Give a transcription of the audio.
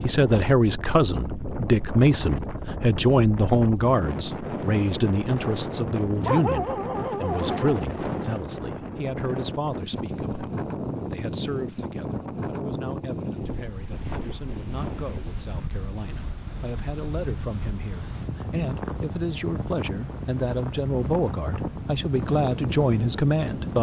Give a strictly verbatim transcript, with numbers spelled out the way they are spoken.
He said that Harry's cousin, Dick Mason, had joined the Home Guards, raised in the interests of the old Union, and was drilling zealously. He had heard his father speak of him. They had served together, but it was now evident to Harry that Henderson would not go with South Carolina. "I have had a letter from him here, and if it is your pleasure and that of General Beauregard, I shall be glad to join his command."